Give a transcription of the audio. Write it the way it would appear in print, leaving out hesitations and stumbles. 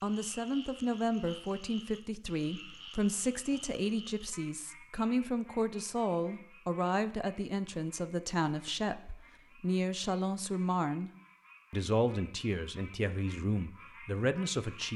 On the 7th of November 1453, from 60 to 80 gypsies, coming from Court de Sol, arrived at the entrance of the town of Cheppes, near Chalon-sur-Marne. Dissolved in tears in Thierry's room, the redness of a cheek